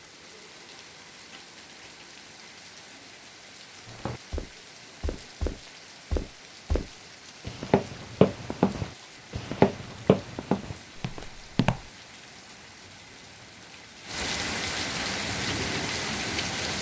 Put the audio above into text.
(no speech)